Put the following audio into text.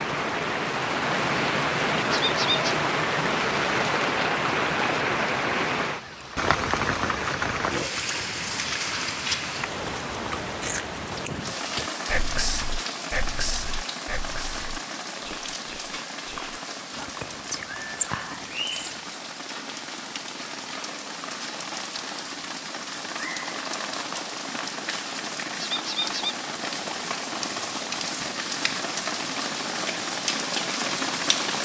(no speech)